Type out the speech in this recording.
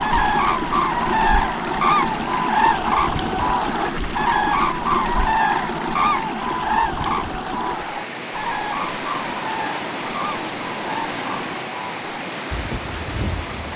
(no speech)